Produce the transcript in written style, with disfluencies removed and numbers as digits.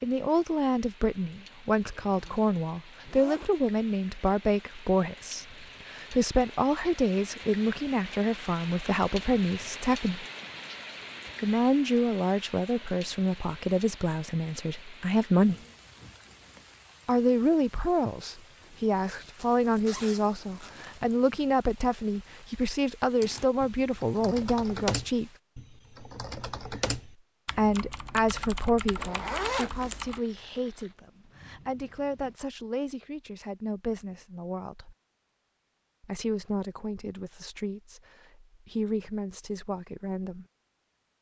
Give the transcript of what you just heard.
In the old land of Brittany, once called Cornwall, there lived a woman named Barbaik Bourhis, who spent all her days in looking after her farm with the help of her niece Tephany. The man drew a large leather purse from the pocket of his blouse and answered, "I have money." "Are they really pearls?" he asked, falling on his knees also, and looking up at Tephany he perceived others still more beautiful rolling down the girl's cheek. And as for poor people, he positively hated them, and declared that such lazy creatures had no business in the world. As he was not acquainted with the streets, he recommenced his walk at random.